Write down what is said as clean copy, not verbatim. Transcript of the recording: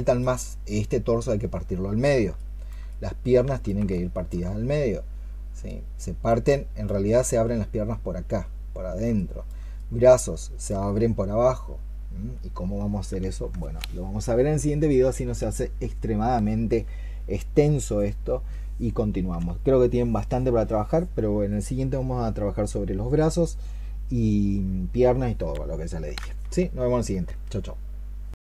faltan más. Este torso hay que partirlo al medio. Las piernas tienen que ir partidas al medio. ¿Sí? Se parten, en realidad se abren las piernas por acá, por adentro. Brazos se abren por abajo. ¿Y cómo vamos a hacer eso? Bueno, lo vamos a ver en el siguiente video, así no se hace extremadamente extenso esto. Y continuamos. Creo que tienen bastante para trabajar, pero en el siguiente vamos a trabajar sobre los brazos y piernas y todo lo que ya le dije. ¿Sí? Nos vemos en el siguiente. Chau, chau.